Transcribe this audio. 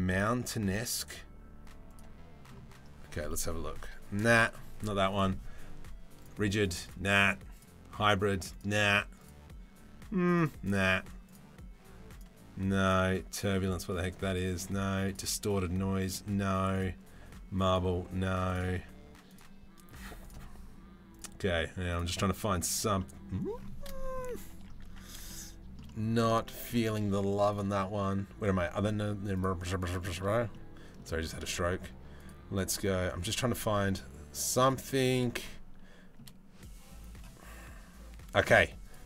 Mountain-esque. Okay, let's have a look. Nah, not that one. Rigid, nah. Hybrid, nah. Nah. No. Turbulence, what the heck that is. No. Distorted noise, no. Marble, no. Okay, now I'm just trying to find some. Not feeling the love on that one. Where am I? Sorry, I just had a stroke. Let's go. I'm just trying to find something. Okay,